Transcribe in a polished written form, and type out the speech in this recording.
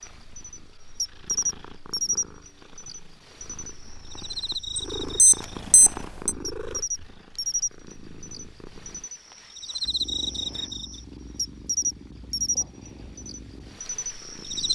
(no speech)